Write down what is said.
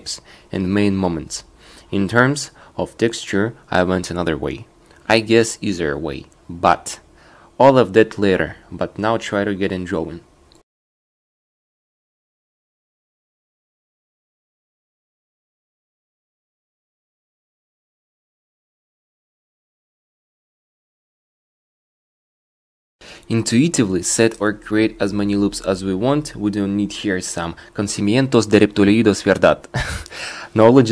and main moments. In terms of texture, I went another way. I guess easier way, but all of that later, but now try to get in drawing. Intuitively set or create as many loops as we want. We don't need here some conocimientos de reptiliidos verdad. Knowledge